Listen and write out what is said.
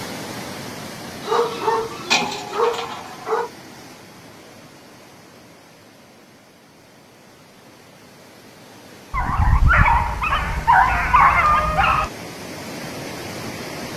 (no speech)